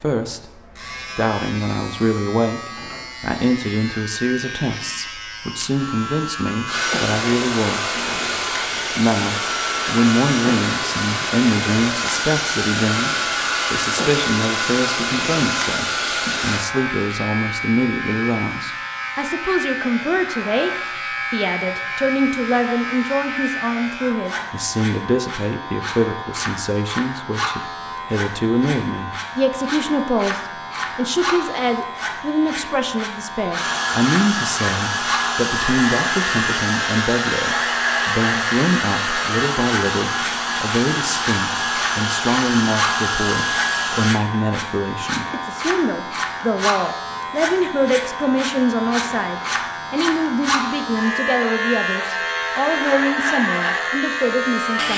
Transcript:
First, doubting that I was really awake, I entered into a series of tests, which soon convinced me that I really was. Now, when one drinks, and in the dream suspects that he drinks, the suspicion never fails to confirm itself, and the sleeper is almost immediately aroused. I suppose you're converted, eh? He added, turning to Levin and drawing his arm through his. This seemed to dissipate the equivocal sensations which had hitherto annoyed me. The executioner paused and shook his head with an expression of despair. I mean to say that between Dr. Templeton and Bedloe, there had grown up, little by little, a very distinct and strongly marked rapport, or magnetic relation. It's a swindle. The law. Levin heard exclamations on all sides, and he moved into the big room together with the others, all hurrying somewhere in the furtive missing